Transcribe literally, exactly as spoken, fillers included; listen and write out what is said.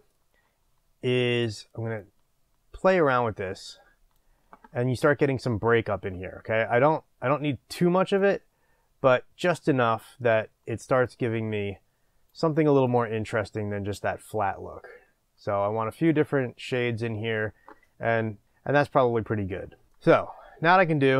is I'm going to play around with this, and you start getting some breakup in here. Okay, I don't I don't need too much of it, but just enough that it starts giving me something a little more interesting than just that flat look. So I want a few different shades in here, and and that's probably pretty good. So now what I can do